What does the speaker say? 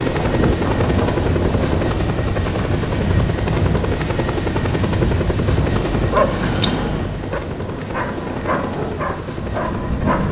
(no speech)